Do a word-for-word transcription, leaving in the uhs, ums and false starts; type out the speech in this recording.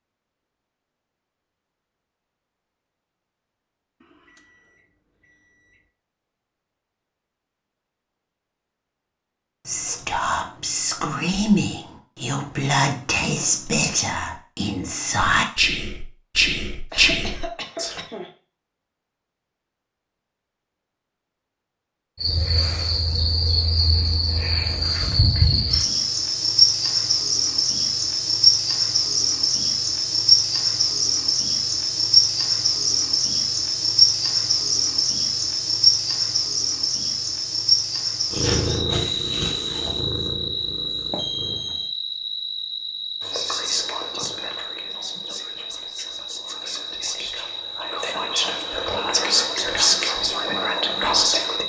Stop screaming. Your blood tastes better inside you. Choo, choo.